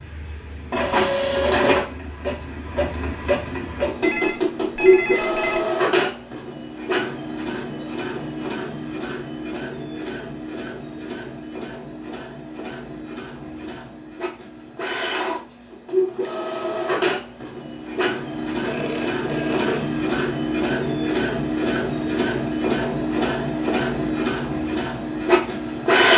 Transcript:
(no speech)